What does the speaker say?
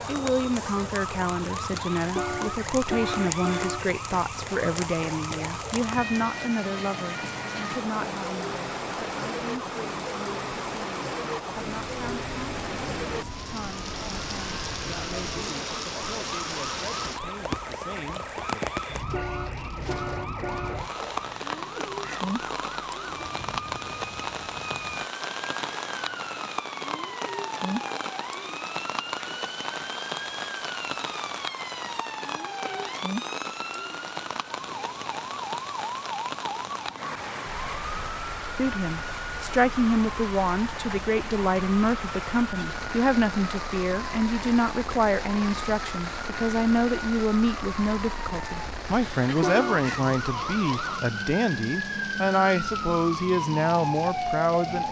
"A William the Conqueror calendar," said Janetta, "with a quotation of one of his great thoughts for every day in the year. You have not another lover, and could not have another, but I being free and you pursuing, have not found countless delights, charms, and attendants to our labours." "But the poet gave me a dreadful pain just the same," said I. Shoot him, striking him with the wand, to the great delight and mirth of the company. You have nothing to fear, and you do not require any instruction, because I know that you will meet with no difficulty." My friend was ever inclined to be a dandy, and I suppose he is now more proud than